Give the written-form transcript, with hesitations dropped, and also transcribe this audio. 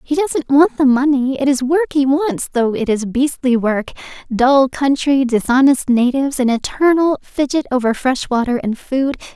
He doesn't want the money. It is work he wants, though it is beastly work. Dull country, dishonest natives, an eternal fidget over fresh water and food.